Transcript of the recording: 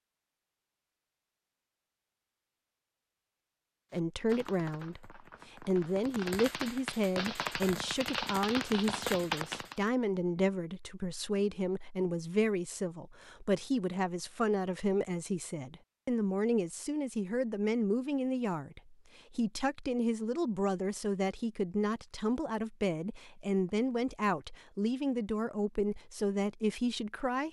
and turned it round. And then he lifted his head and shook it on to his shoulders. Diamond endeavored to persuade him and was very civil, but he would have his fun out of him, as he said. In the morning, as soon as he heard the men moving in the yard, he tucked in his little brother so that he could not tumble out of bed, and then went out, leaving the door open so that if he should cry,